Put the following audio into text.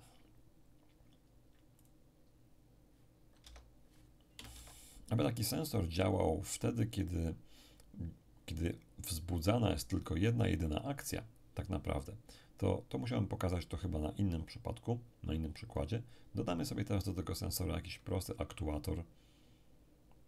Aby taki sensor działał wtedy, kiedy wzbudzana jest tylko jedyna akcja, tak naprawdę, to musiałem pokazać to chyba na innym przypadku, na innym przykładzie. Dodamy sobie teraz do tego sensora jakiś prosty aktuator.